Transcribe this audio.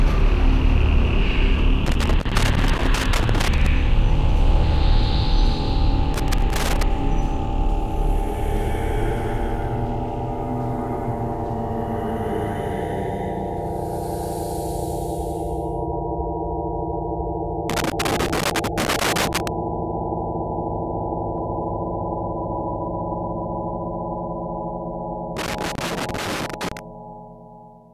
(no speech)